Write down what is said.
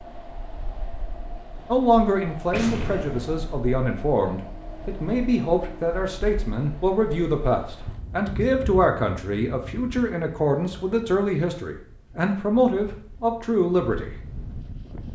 No longer inflame the prejudices of the uninformed, it may be hoped that our statesmen will review the past and give to our country a future in accordance with its early history and promotive of true liberty.